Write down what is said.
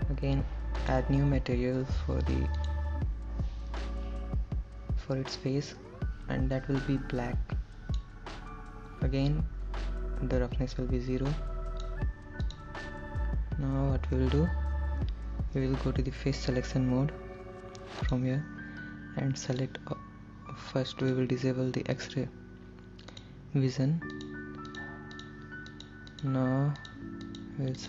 Again, add new materials for its face, and that will be black. Again, the roughness will be 0. Now what we will do, we will go to the face selection mode from here and select first we will disable the X-ray vision. Now we'll